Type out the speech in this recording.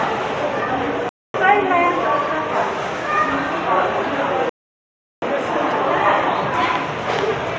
(no speech)